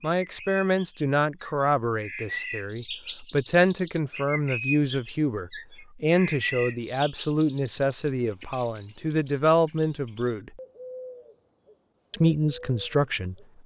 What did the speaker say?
My experiments do not corroborate this theory, but tend to confirm the views of Huber, and to show the absolute necessity of pollen to the development of brood. Smeaton's construction